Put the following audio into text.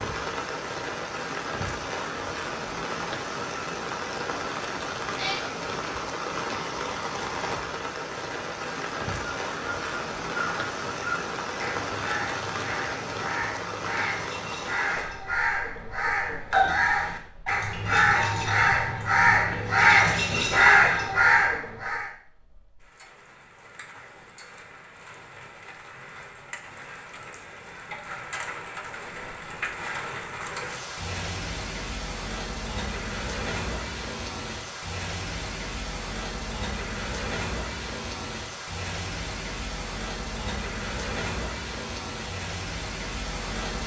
(no speech)